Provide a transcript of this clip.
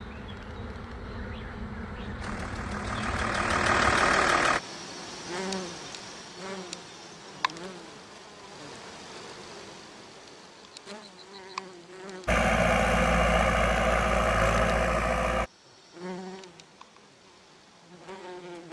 (no speech)